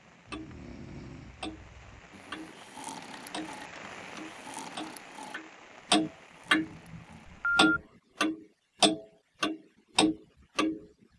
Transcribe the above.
(no speech)